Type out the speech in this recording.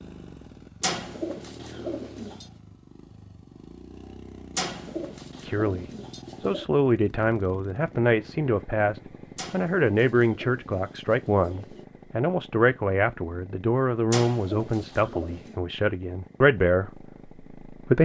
Eerily. So slowly did time go that half the night seemed to have passed when I heard a neighboring church clock strike 1, and almost directly afterward the door of the room was opened stealthily and was shut again. Threadbare, with a